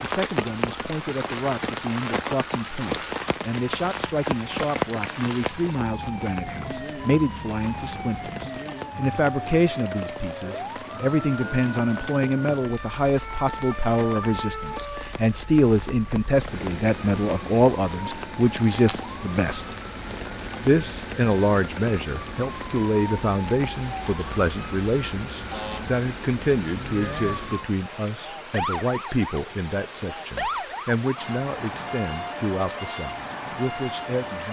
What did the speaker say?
The second gun was pointed at the rocks at the end of Clarkson Point, and the shot striking a sharp rock nearly 3 miles from Granite House made it fly into splinters. In the fabrication of these pieces, everything depends on employing a metal with the highest possible power of resistance, and steel is incontestably that metal of all others which resists the best. This, in a large measure, helped to lay the foundation for the pleasant relations that have continued to exist between us and the white people in that section, and which now extend throughout the South, with which